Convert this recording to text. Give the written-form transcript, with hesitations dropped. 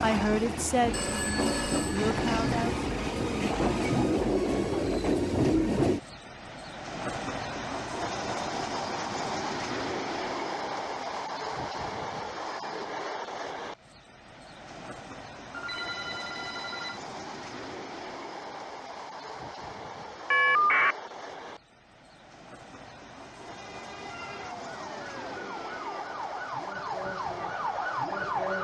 I heard it said you're cowed out.